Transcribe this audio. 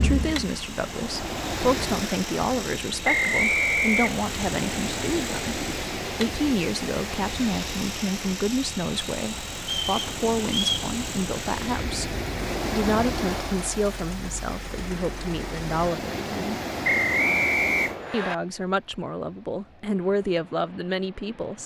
Truth is, Mr. Douglas, folks don't think the Olivers respectable, and don't want to have anything to do with them. 18 years ago, Captain Anthony came from goodness knows where, bought the Four Winds Point, and built that house. He did not attempt to conceal from himself that he hoped to meet Linda Oliver again. Dogs are much more lovable, and worthy of love than many people.